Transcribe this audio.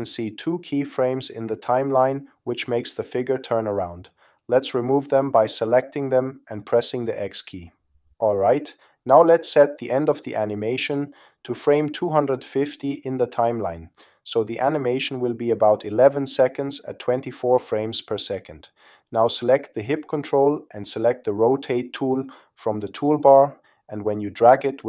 see 2 keyframes in the timeline, which makes the figure turn around. Let's remove them by selecting them and pressing the X key. Alright, now let's set the end of the animation to frame 250 in the timeline. So the animation will be about 11 seconds at 24 frames per second. Now select the hip control and select the rotate tool from the toolbar, and when you drag it